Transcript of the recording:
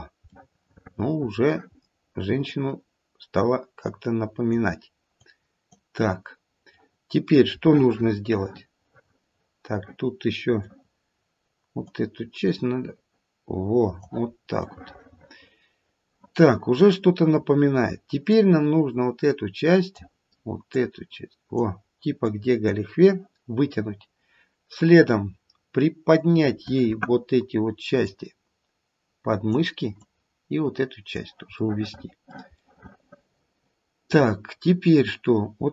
Но уже женщину стало как-то напоминать. Так, теперь что нужно сделать? Так, тут еще вот эту часть надо. Вот так вот. Так, уже что-то напоминает. Теперь нам нужно вот эту часть, типа где галихве, вытянуть. Следом приподнять ей вот эти вот части подмышки и вот эту часть тоже увести. Так, теперь что? Вот